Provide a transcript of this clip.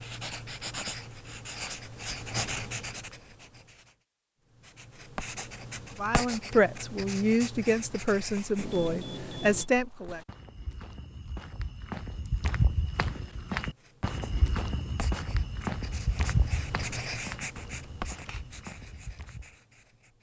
Violent threats were used against the persons employed as stamp collectors.